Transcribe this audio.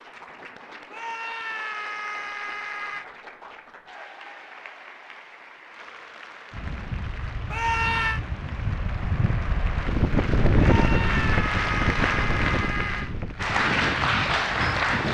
(no speech)